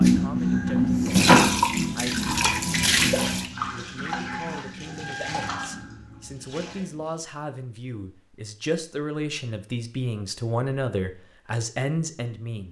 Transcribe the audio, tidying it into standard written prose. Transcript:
and how many judges I which may be called the kingdom of eminence, since what these laws have in view is just the relation of these beings to one another as ends and means.